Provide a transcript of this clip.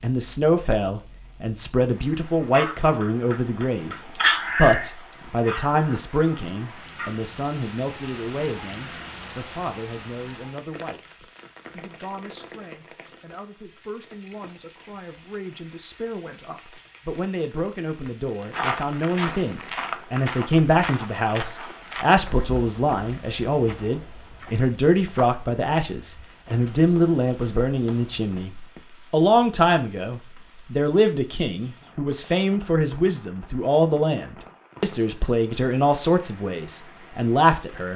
and the snow fell and spread a beautiful white covering over the grave. But by the time the spring came, and the sun had melted it away again, her father had married another wife. He had gone astray, and out of his bursting lungs a cry of rage and despair went up. But when they had broken open the door, they found no one within, and as they came back into the house, Ashputtel was lying, as she always did, in her dirty frock by the ashes, and her dim little lamp was burning in the chimney. A long time ago there lived a king who was famed for his wisdom through all the land. Sisters plagued her in all sorts of ways, and laughed at her